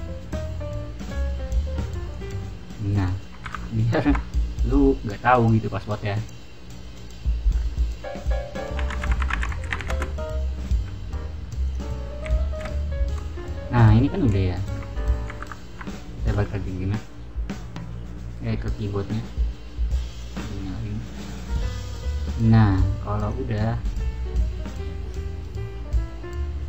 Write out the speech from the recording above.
Nah, biar lu nggak tahu gitu passwordnya. Nah, ini kan udah ya. Kita balik lagi gini. Ke keyboardnya. Nah, kalau udah